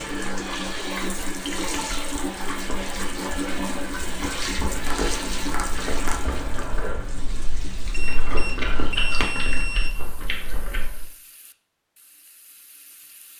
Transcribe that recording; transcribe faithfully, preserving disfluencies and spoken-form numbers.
(no speech)